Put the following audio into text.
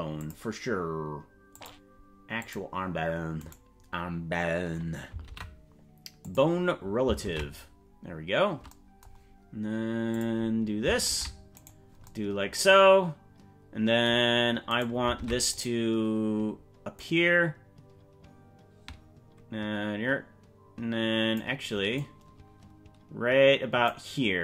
for sure. Actual armbone. Armbone. Bone relative. There we go. And then do this. Do like so. And then I want this to appear. And here. And then actually, right about here.